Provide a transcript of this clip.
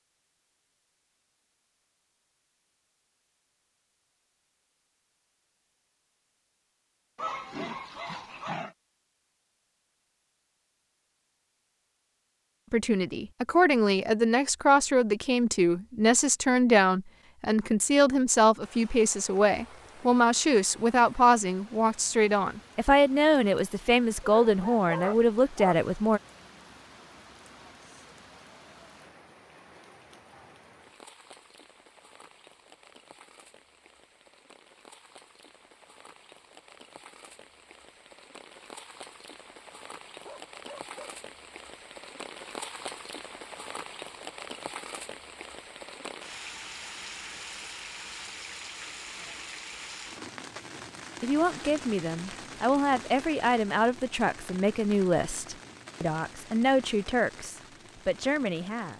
Opportunity. Accordingly, at the next crossroad they came to, Nessus turned down and concealed himself a few paces away, while Malchus, without pausing, walked straight on. If I had known it was the famous golden horn, I would have looked at it with more. If you won't give me them, I will have every item out of the trucks and make a new list. Docs and no true Turks, but Germany has.